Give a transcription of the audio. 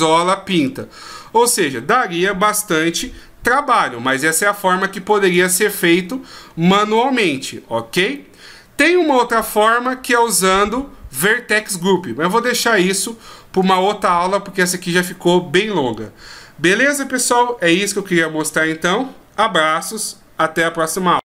isola, pinta. Ou seja, daria bastante trabalho, mas essa é a forma que poderia ser feito manualmente, ok? Tem uma outra forma que é usando Vertex Group, mas eu vou deixar isso para uma outra aula, porque essa aqui já ficou bem longa. Beleza, pessoal? É isso que eu queria mostrar então. Abraços, até a próxima aula.